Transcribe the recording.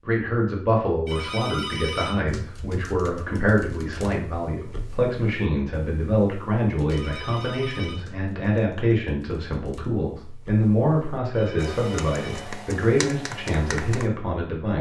Great herds of buffalo were slaughtered to get the hides, which were of comparatively slight value. Flex machines have been developed gradually by combinations and adaptations of simple tools. And the more a process is subdivided, the greater is the chance of hitting upon a device